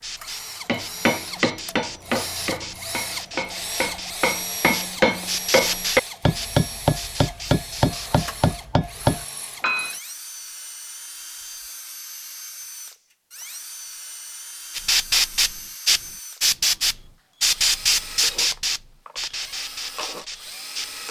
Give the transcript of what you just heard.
(no speech)